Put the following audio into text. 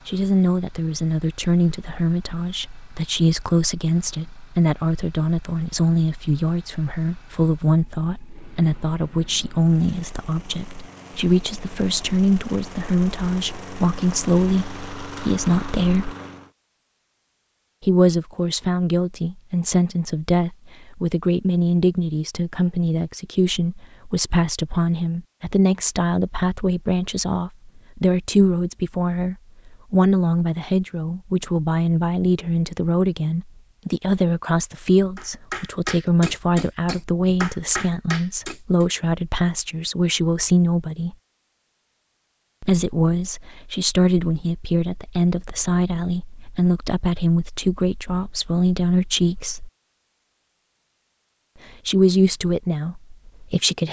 She doesn't know that there is another turning to the Hermitage, that she is close against it, and that Arthur Donnithorne is only a few yards from her, full of one thought, and a thought of which she only is the object. She reaches the first turning towards the Hermitage, walking slowly. He is not there. He was, of course, found guilty, and sentence of death, with a great many indignities to accompany the execution, was passed upon him. At the next stile the pathway branches off. There are 2 roads before her, one along by the hedgerow, which will by and by lead her into the road again, the other across the fields, which will take her much farther out of the way into the scantlands, low-shrouded pastures, where she will see nobody. As it was, she started when he appeared at the end of the side alley, and looked up at him with 2 great drops rolling down her cheeks. She was used to it now. If she could